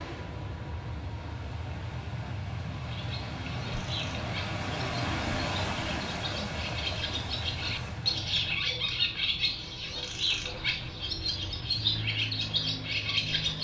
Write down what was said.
(no speech)